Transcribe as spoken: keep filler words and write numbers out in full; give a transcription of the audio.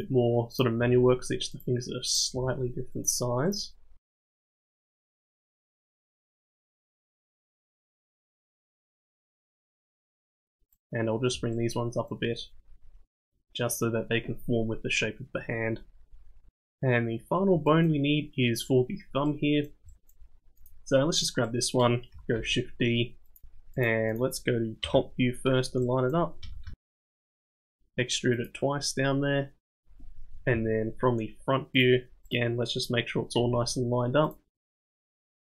more sort of manual work because each of the things are a slightly different size. And I'll just bring these ones up a bit, just so that they can form with the shape of the hand. And the final bone we need is for the thumb here. So let's just grab this one, go Shift D, and let's go to top view first and line it up. Extrude it twice down there. And then from the front view, again, let's just make sure it's all nice and lined up.